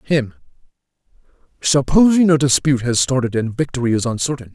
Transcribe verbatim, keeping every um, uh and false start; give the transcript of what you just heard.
Him. Supposing a dispute has started and victory is uncertain,